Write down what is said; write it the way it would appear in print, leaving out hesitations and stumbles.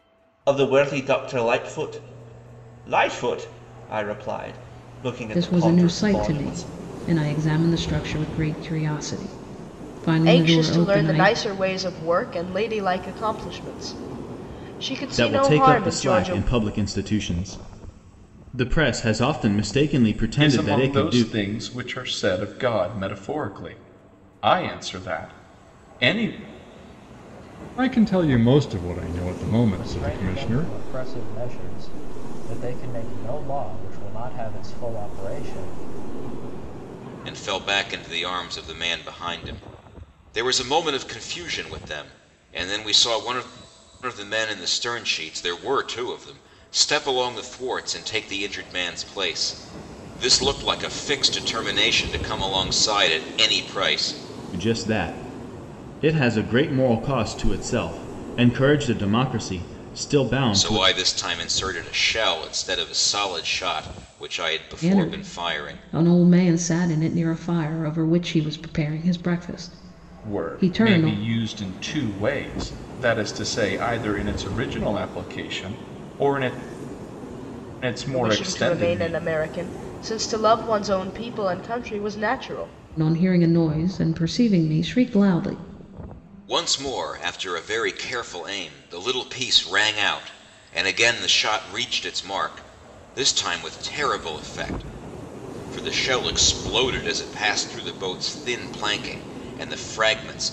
Of the worthy Dr. Lightfoot. Lightfoot? I replied, looking at this was a new sight to me, and I examined the structure with great curiosity. Finally, anxious to learn the nicer ways of work and ladylike accomplishments. She could see no harm in Georgia. That will take up the slack in public institutions. The press has often mistakenly pretended that it can do things which are said of God metaphorically. I answer that. I can tell you most of what I know at the moment, said the Commissioner. Repressive measures, that they can make no law which will not have its full operation. And fell back into the arms of the man behind him. There was a moment of confusion with them, and then we saw one of the men in the stern sheets, there were 2 of them, step along the thwarts and take the injured man's place. This looked like a fixed determination to come alongside at any price. Just that. It has a great moral cost to itself, encouraged a democracy still bound to... So I this time inserted a shell instead of a solid shot, which I had before been firing. An old man sat in it near a fire over which he was preparing his breakfast. Word may be used in 2 ways, that is to say, either in its original application, or in its more extended to remain an American, since to love one's own people and country was natural. And on hearing a noise and perceiving me, shrieked loudly. Once more, after a very careful aim, the little piece rang out, and again the shot reached its mark, this time with terrible effect, for the shell exploded as it passed through the boat's thin planking, and the fragments